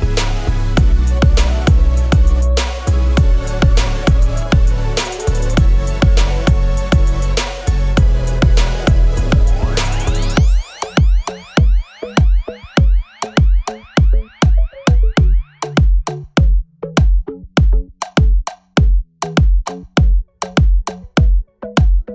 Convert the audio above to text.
(no speech)